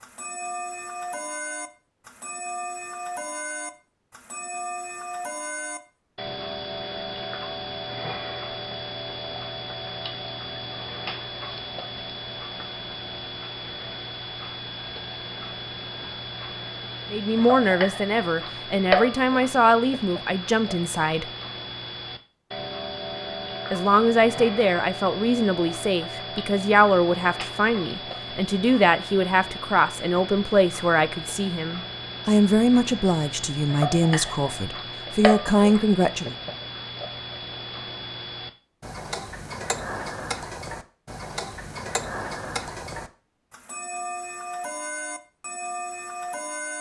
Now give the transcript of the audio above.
Made me more nervous than ever, and every time I saw a leaf move, I jumped inside. As long as I stayed there, I felt reasonably safe, because Yowler would have to find me, and to do that, he would have to cross an open place where I could see him. I am very much obliged to you, my dear Miss Crawford, for your kind congratulations.